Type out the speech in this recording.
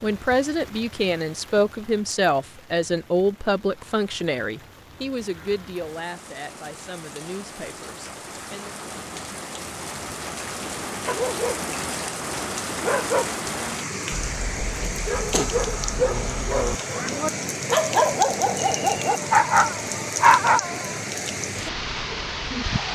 When President Buchanan spoke of himself as an old public functionary, he was a good deal laughed at by some of the newspapers.